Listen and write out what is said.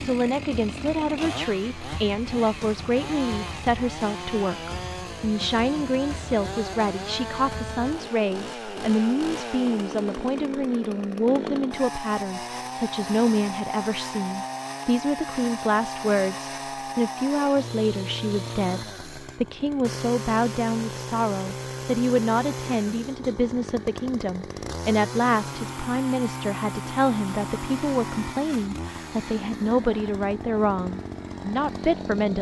So Lineik again slid out of her tree, and, to Laufer's great relief, set herself to work. When the shining green silk was ready, she caught the sun's rays and the moon's beams on the point of her needle and wove them into a pattern such as no man had ever seen. These were the queen's last words, and a few hours later she was dead. The king was so bowed down with sorrow that he would not attend even to the business of the kingdom, and at last his prime minister had to tell him that the people were complaining that they had nobody to right their wrong. Not fit for men to